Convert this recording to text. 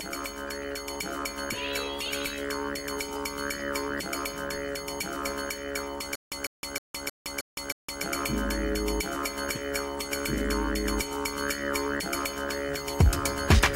(no speech)